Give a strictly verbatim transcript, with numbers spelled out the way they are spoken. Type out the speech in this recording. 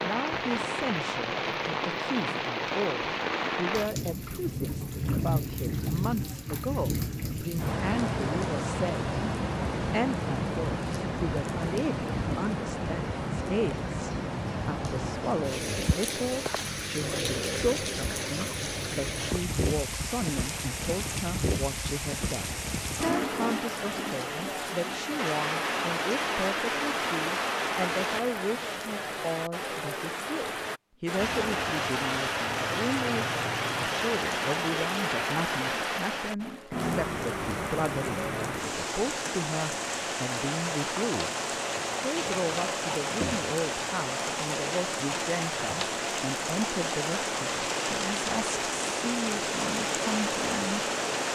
Now it is essential to accuse all who were enthusiastic about him months ago. Prince Andrew was sad, and I thought who were unable to understand his aims. After swallowing the report, she had a so something that she woke Sonia and told her what she had done. Her Countess was told that she won and is perfectly free, and that I wish her all that is good. He resolutely denied my roommate, assured everyone that nothing had happened, except that his brother-in-law was supposed to her and being refused. They drove up to the wooden old house on the West Vicenza and entered the restaurant. I must see you sometime.